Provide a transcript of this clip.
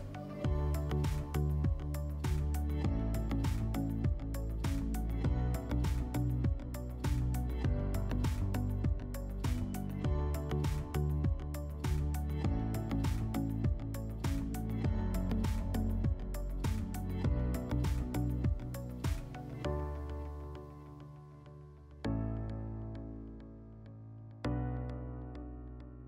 (no speech)